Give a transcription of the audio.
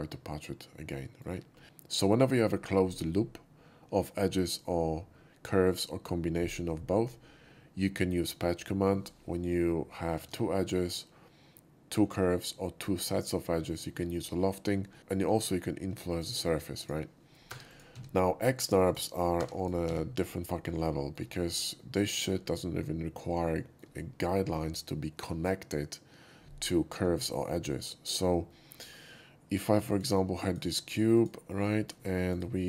the portrait again, right? So whenever you ever close the loop of edges or curves or combination of both, you can use patch command. When you have two edges, two curves, or two sets of edges, you can use a lofting, and you can influence the surface, right? Now, Xnarbs are on a different fucking level, because this shit doesn't even require guidelines to be connected to curves or edges. So if I, for example, had this cube, right, and we